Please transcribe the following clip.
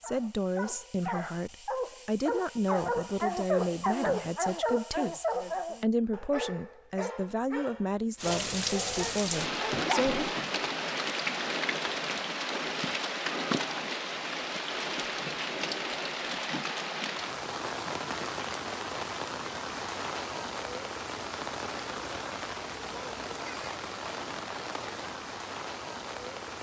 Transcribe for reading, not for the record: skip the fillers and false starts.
said Doris in her heart. I did not know that little Dairymaid Mattie had such good taste. And in proportion as the value of Mattie's love increased before her, so